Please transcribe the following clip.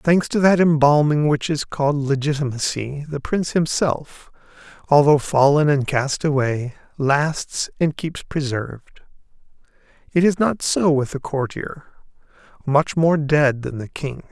thanks to that embalming which is called legitimacy, the prince himself, although fallen and cast away, lasts and keeps preserved. It is not so with the courtier, much more dead than the king.